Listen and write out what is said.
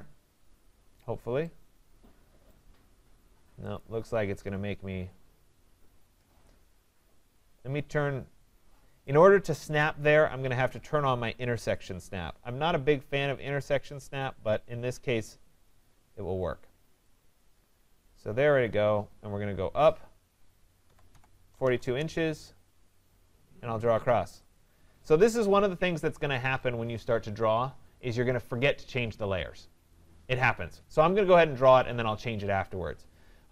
Hopefully. No, looks like it's going to make me... Let me turn... In order to snap there, I'm going to have to turn on my intersection snap. I'm not a big fan of intersection snap, but in this case, it will work. So there we go, and we're going to go up 42 inches, and I'll draw across. So this is one of the things that's going to happen when you start to draw, is you're going to forget to change the layers. It happens. So I'm going to go ahead and draw it, and then I'll change it afterwards.